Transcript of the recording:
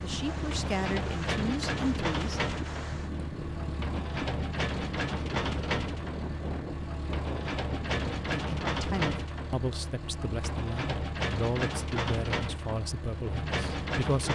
The sheep were scattered in 2s and 3s. Marble steps to bless the land, and all that stood there as far as the purple hills. Because